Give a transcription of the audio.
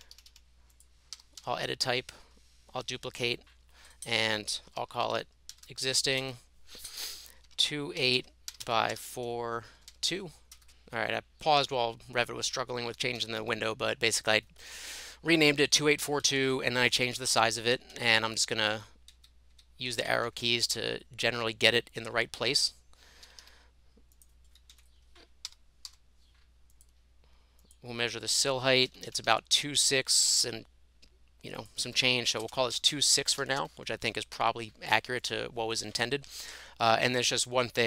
I'll edit type, I'll duplicate, and I'll call it existing 28 by 42. All right, I paused while Revit was struggling with changing the window, but basically I renamed it 2842, and then I changed the size of it, and I'm just gonna use the arrow keys to generally get it in the right place. We'll measure the sill height. It's about 2.6 and some change, so we'll call this 2.6 for now, which I think is probably accurate to what was intended. And there's just one thing.